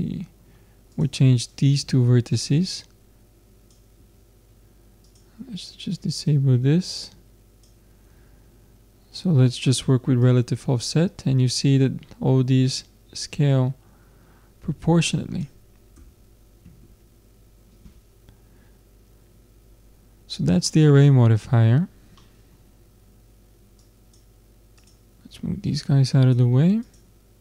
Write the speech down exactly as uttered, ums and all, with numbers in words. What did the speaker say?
we change these two vertices. Let's just disable this. So let's just work with relative offset, and you see that all these scale proportionately. So that's the array modifier. Let's move these guys out of the way.